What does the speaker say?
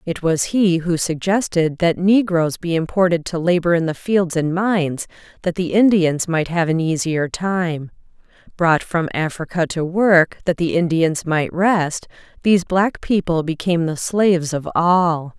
It was he who suggested that Negroes be imported to labor in the fields and mines, that the Indians might have an easier time. Brought from Africa to work, that the Indians might rest, these black people became the slaves of all.